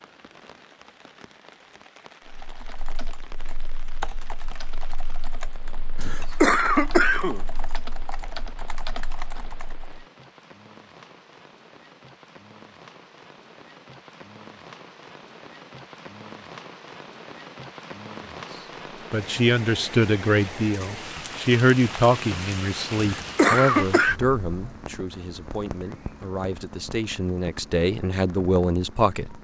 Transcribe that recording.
But she understood a great deal. She heard you talking in your sleep. However, Durham, true to his appointment, arrived at the station the next day and had the will in his pocket.